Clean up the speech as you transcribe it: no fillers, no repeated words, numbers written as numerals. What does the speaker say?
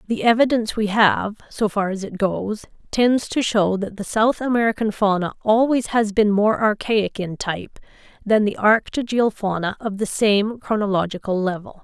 The evidence we have, so far as it goes, tends to show that the South American fauna always has been more archaic in type than the Arctogaeal fauna of the same chronological level.